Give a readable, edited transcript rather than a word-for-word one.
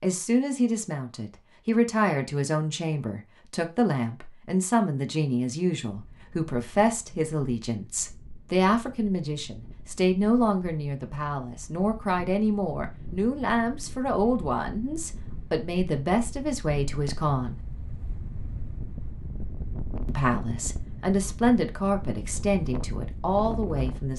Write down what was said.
As soon as he dismounted, he retired to his own chamber, took the lamp, and summoned the genie as usual, who professed his allegiance. The African magician stayed no longer near the palace, nor cried any more, "New lamps for old ones," but made the best of his way to his khan palace, and a splendid carpet extending to it all the way from the